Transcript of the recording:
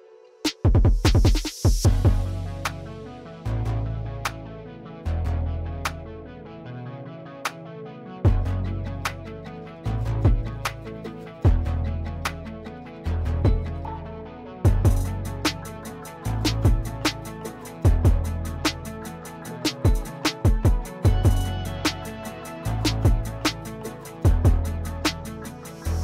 (no speech)